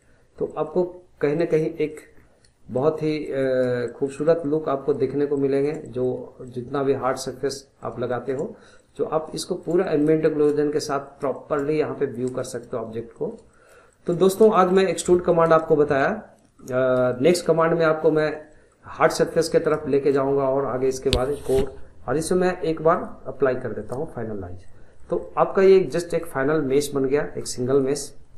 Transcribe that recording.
तो आपको कहीं ना कहीं एक बहुत ही खूबसूरत लुक आपको देखने को मिलेंगे। जो जितना भी हार्ड सरफेस आप लगाते हो, जो आप इसको पूरा एम्बिएंट ओक्लूजन के साथ प्रॉपरली यहाँ पे व्यू कर सकते हो ऑब्जेक्ट को। तो दोस्तों आज मैं एक्सट्रूड कमांड आपको बताया। नेक्स्ट कमांड में आपको मैं हार्ड सरफेस के तरफ लेके जाऊंगा और आगे इसके बाद कोर, और इसे मैं एक बार अप्लाई कर देता हूँ फाइनलाइज। तो आपका ये जस्ट एक फाइनल मेश बन गया, एक सिंगल मेश।